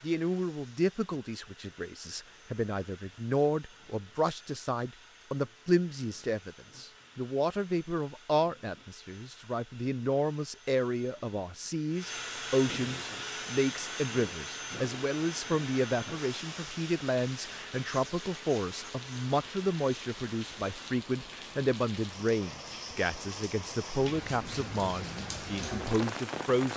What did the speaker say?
The innumerable difficulties which it raises have been either ignored or brushed aside on the flimsiest evidence. The water vapor of our atmosphere is derived from the enormous area of our seas, oceans, lakes, and rivers, as well as from the evaporation from heated lands and tropical forests of much of the moisture produced by frequent and abundant rain. Gases against the polar caps of Mars being composed of frozen